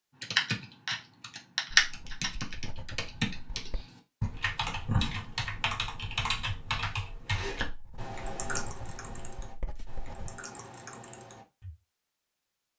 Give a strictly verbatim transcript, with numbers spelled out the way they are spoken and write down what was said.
(no speech)